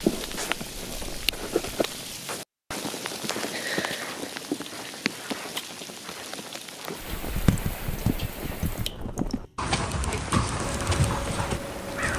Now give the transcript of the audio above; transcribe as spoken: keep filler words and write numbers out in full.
(no speech)